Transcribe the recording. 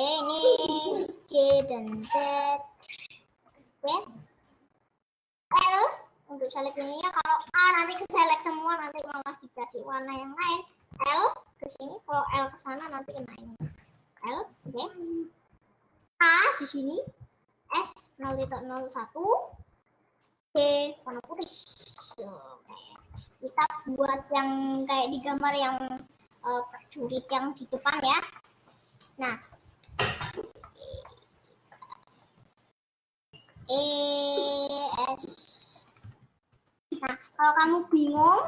Any didn't set. Oke. L untuk select ininya. Kalau A nanti ke select semua, nanti malah dikasih warna yang lain. L ke sini, kalau L ke sana nanti kena ini. L, oke. A di sini. S 0.01. T warna putih. Oke. Kita buat yang kayak di gambar yang prajurit yang di depan ya. Nah, S. Nah, kalau kamu bingung